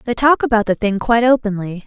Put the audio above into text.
They talk about the thing quite openly.